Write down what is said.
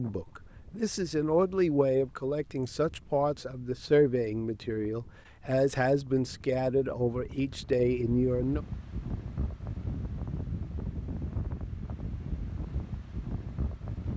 book. This is an orderly way of collecting such parts of the surveying material as has been scattered over each day in your note.